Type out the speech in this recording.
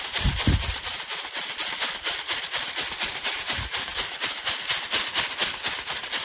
(no speech)